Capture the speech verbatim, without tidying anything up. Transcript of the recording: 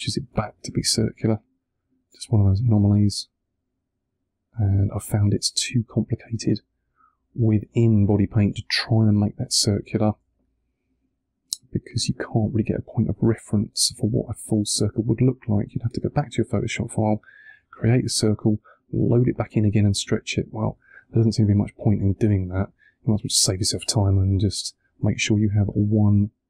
which is it back to be circular. Just one of those anomalies. And I've found it's too complicated within body paint to try and make that circular, because you can't really get a point of reference for what a full circle would look like. You'd have to go back to your Photoshop file, create a circle, load it back in again and stretch it. Well, there doesn't seem to be much point in doing that. You might as well just save yourself time and just make sure you have one